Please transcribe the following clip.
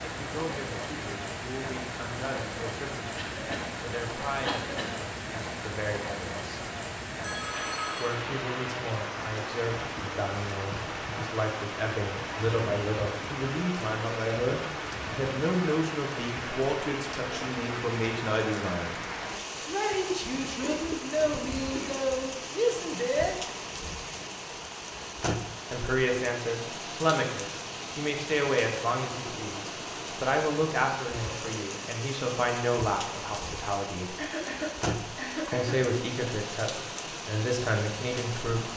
The very heaviness. For a few moments more, I observed the dying man. His life was ebbing little by little. In the meantime, however, I had no notion of the quartets touching the information I desired. Right, you shouldn't know me, though, isn't it? And Piraeus answered, Telemachus, you may stay away as long as you please, but I will look after him for you, and he shall find no lack of hospitality. Conseil was eager to accept, and this time the Canadian troops